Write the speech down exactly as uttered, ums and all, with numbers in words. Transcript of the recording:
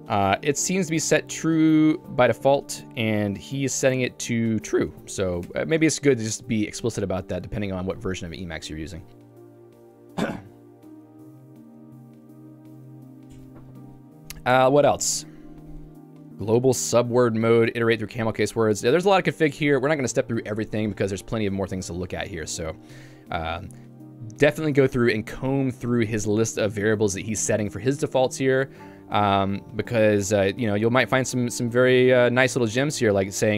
Uh, it seems to be set true by default, and he is setting it to true. So uh, maybe it's good to just be explicit about that, depending on what version of Emacs you're using. uh, what else? Global subword mode, iterate through camel case words. Yeah, there's a lot of config here. We're not going to step through everything because there's plenty of more things to look at here. So um, definitely go through and comb through his list of variables that he's setting for his defaults here. Um, because, uh, you know, you might find some, some very uh, nice little gems here, like saying